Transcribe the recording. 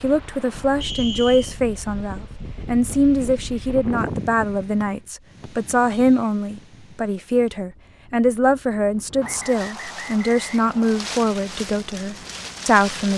He looked with a flushed and joyous face on Ralph, and seemed as if she heeded not the battle of the knights, but saw him only. But he feared her, and his love for her, and stood still, and durst not move forward to go to her, south from the